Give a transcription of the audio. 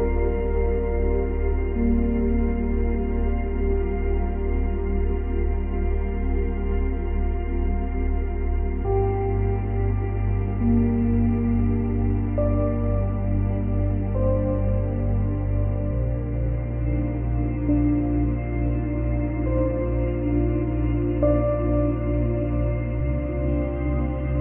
(no speech)